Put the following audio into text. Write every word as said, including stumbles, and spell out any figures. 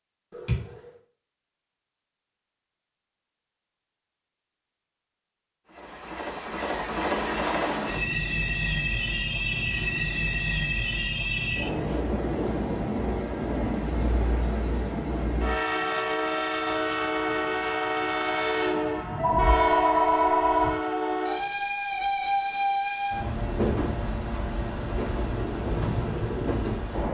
(no speech)